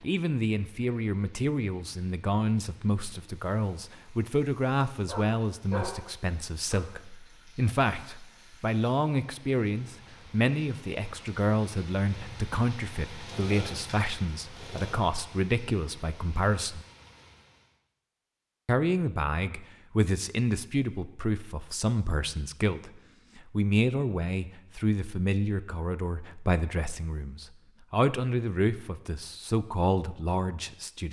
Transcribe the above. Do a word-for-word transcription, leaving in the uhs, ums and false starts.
Even the inferior materials in the gowns of most of the girls would photograph as well as the most expensive silk. In fact, by long experience, many of the extra girls had learned to counterfeit the latest fashions at a cost ridiculous by comparison. Carrying the bag with its indisputable proof of some person's guilt, we made our way through the familiar corridor by the dressing rooms, out under the roof of the so-called large studio.